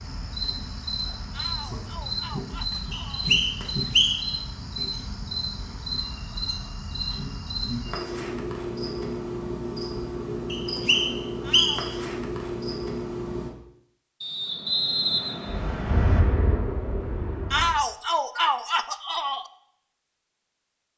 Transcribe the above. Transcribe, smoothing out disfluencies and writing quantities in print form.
Ow! Ow! Ow! Ow! Ow!